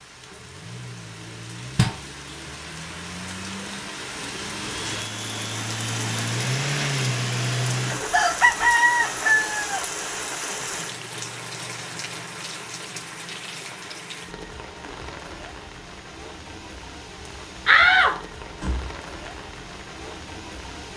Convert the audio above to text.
(no speech)